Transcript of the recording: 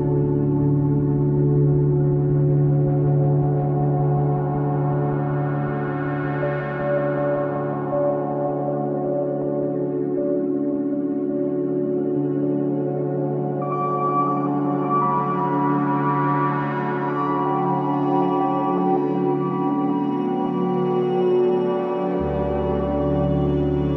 (no speech)